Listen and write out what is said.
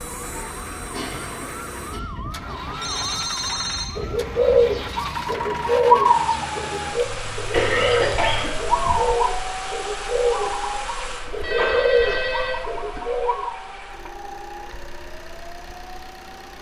(no speech)